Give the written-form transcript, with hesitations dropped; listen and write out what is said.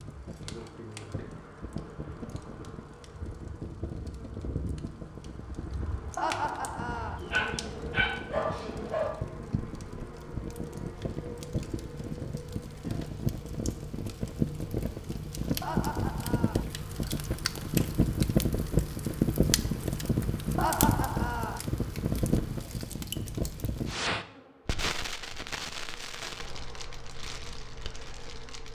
(no speech)